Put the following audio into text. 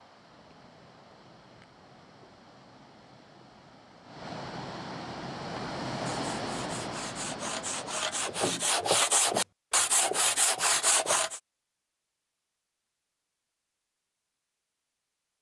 (no speech)